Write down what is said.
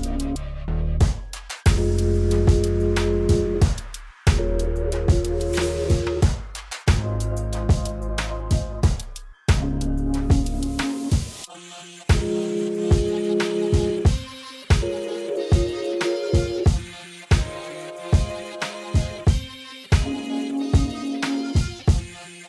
(no speech)